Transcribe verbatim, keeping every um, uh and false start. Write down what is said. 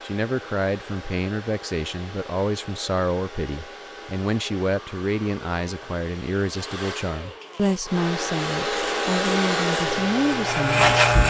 She never cried from pain or vexation, but always from sorrow or pity, and when she wept, her radiant eyes acquired an irresistible charm. Bless my soul, I believe in the